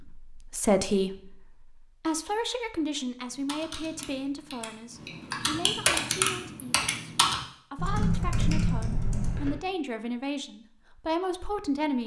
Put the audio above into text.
said he. As flourishing a condition as we may appear to be to foreigners, we labour under two great evils, a violent faction at home, and the danger of an invasion by a most potent enemy